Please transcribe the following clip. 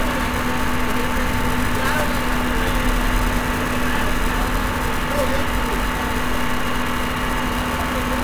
(no speech)